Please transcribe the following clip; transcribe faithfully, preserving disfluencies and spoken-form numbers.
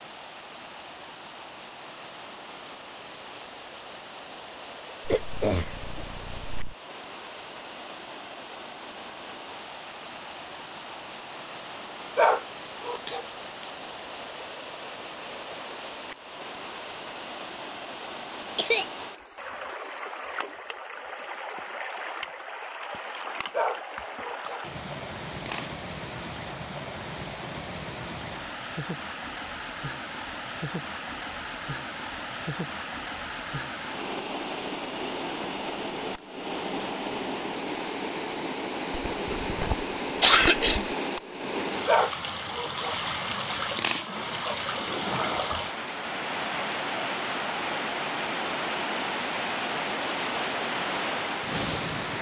(no speech)